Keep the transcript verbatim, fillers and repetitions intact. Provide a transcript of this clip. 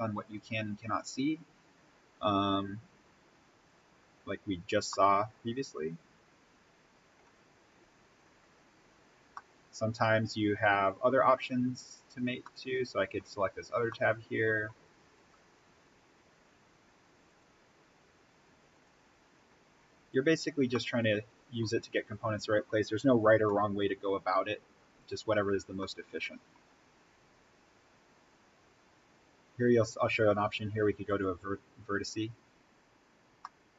on what you can and cannot see, um, like we just saw previously. Sometimes you have other options to make too, so I could select this other tab here. You're basically just trying to use it to get components the right place. There's no right or wrong way to go about it, just whatever is the most efficient. Here you'll, I'll show an option here. We could go to a vert vertice.